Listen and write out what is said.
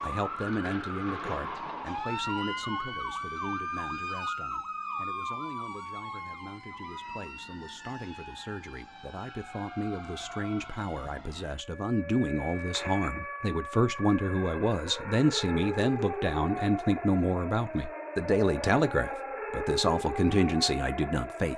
I helped them in emptying the cart and placing in it some pillows for the wounded man to rest on, and it was only when the driver had mounted to his place and was starting for the surgery that I bethought me of the strange power I possessed of undoing all this harm. They would first wonder who I was, then see me, then look down and think no more about me. The Daily Telegraph. But this awful contingency I did not face.